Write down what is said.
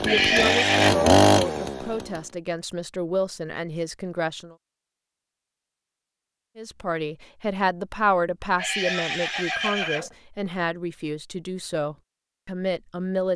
The appeal was a protest against Mr. Wilson and his congressional. His party had had the power to pass the amendment through Congress and had refused to do so. Commit a military